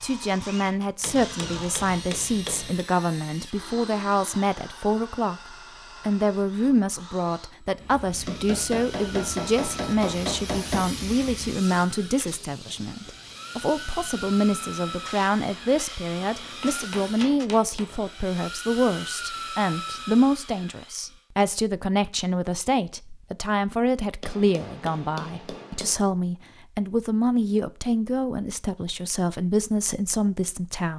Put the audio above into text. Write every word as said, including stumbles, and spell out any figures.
Two gentlemen had certainly resigned their seats in the government before the Heralds met at four o'clock, and there were rumors abroad that others would do so if the suggested measures should be found really to amount to disestablishment. Of all possible ministers of the Crown at this period, Mister Daubeny was, he thought, perhaps the worst and the most dangerous. As to the connection with the state, the time for it had clearly gone by. To sell me, and with the money you obtain go and establish yourself in business in some distant town.